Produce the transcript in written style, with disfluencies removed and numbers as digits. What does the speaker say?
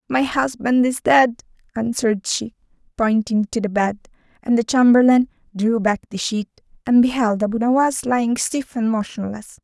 "My husband is dead," answered she, pointing to the bed, and the chamberlain drew back the sheet and beheld Abu Nawas lying stiff and motionless.